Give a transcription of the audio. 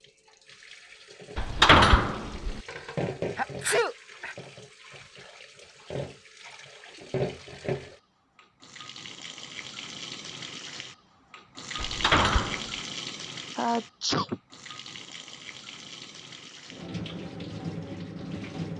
(no speech)